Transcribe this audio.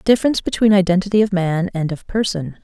Difference between identity of man and of person.